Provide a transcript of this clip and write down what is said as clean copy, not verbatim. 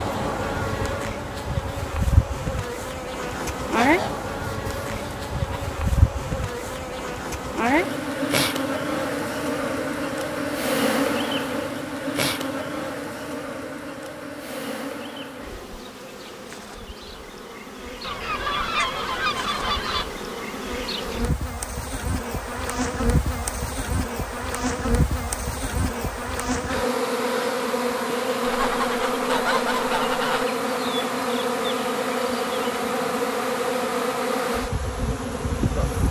Alright? Alright?